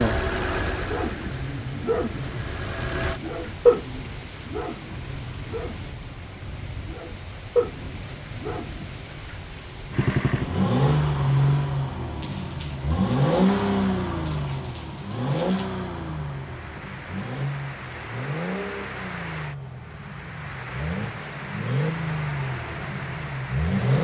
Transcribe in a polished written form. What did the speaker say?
(no speech)